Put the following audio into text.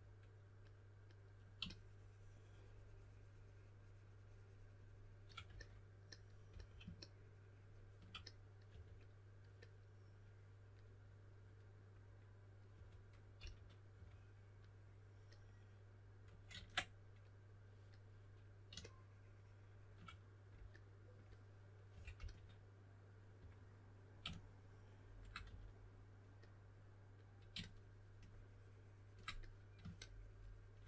(no speech)